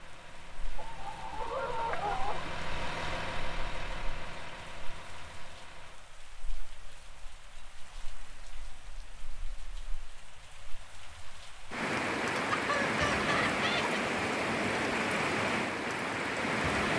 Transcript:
(no speech)